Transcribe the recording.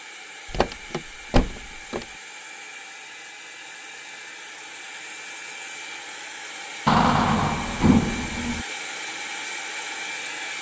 (no speech)